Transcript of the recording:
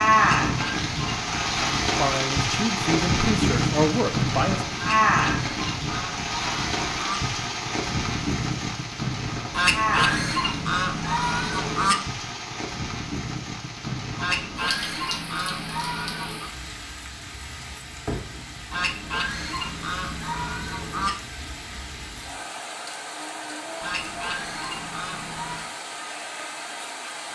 Finds tube feed and inserts or work by its